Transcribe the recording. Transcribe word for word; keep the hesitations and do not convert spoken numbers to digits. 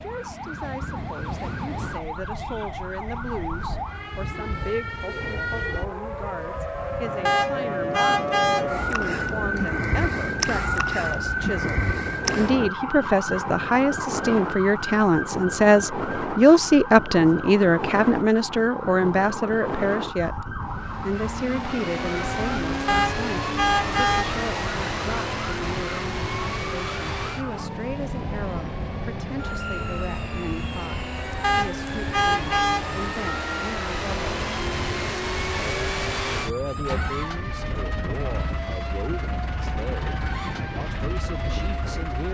Just as I suppose that you'd say that a soldier in the Blues, or some big hocum-pocum in the Guards, is a finer model of human form than ever Praxiteles chiseled. Indeed, he professes the highest esteem for your talents, and says you'll see Upton either a cabinet minister or ambassador at Paris yet. And this he repeated in the same voice last night, just to show it was not dropped with a mere random observation. He was straight as an arrow, pretentiously erect when he talked. He is stooped now, and bent nearly double. Where the Athenians were more a roving slave, not face of cheeks and